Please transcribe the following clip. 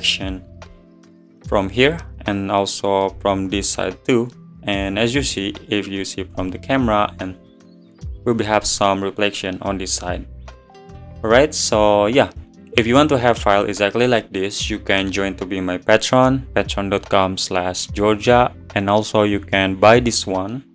action from here and also from this side too. And as you see, if you see from the camera, and we'll have some reflection on this side. Alright, so yeah, if you want to have file exactly like this, you can join to be my Patreon, patreon.com/Georgia, and also you can buy this one